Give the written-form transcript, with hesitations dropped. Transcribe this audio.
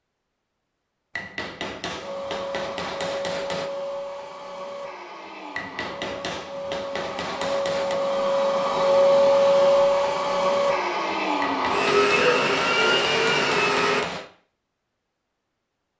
(no speech)